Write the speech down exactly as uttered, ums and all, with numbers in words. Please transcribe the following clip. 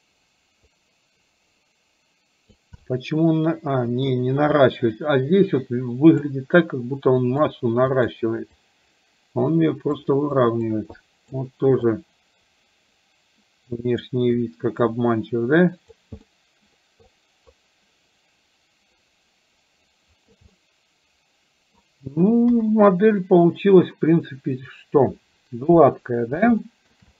Почему он... А, не, не наращивает. А здесь вот выглядит так, как будто он массу наращивает. Он ее просто выравнивает. Вот тоже внешний вид как обманчив, да? Ну, модель получилась, в принципе, что? Гладкая, да?